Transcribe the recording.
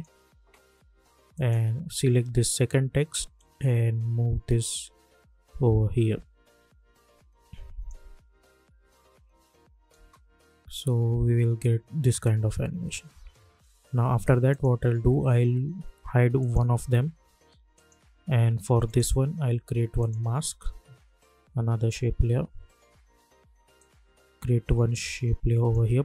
and select this second text and move this over here. So we will get this kind of animation. Now after that, what I'll do, I'll hide one of them, and for this one I'll create one mask, another shape layer, create one shape layer over here,